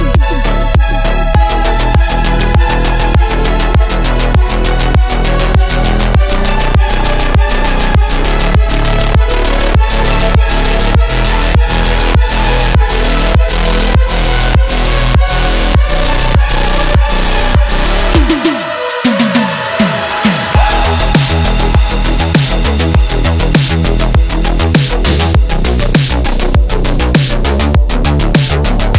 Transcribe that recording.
(no speech)